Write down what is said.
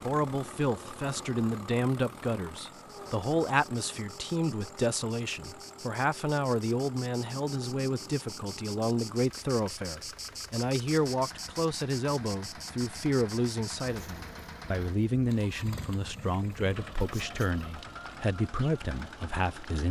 Horrible filth festered in the dammed-up gutters. The whole atmosphere teemed with desolation. For half an hour the old man held his way with difficulty along the great thoroughfare, and I here walked close at his elbow through fear of losing sight of him. By relieving the nation from the strong dread of popish tyranny, had deprived him of half his